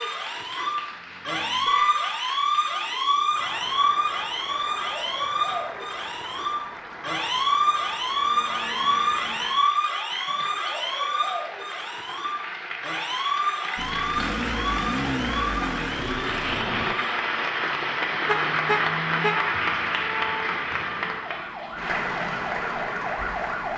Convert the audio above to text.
(no speech)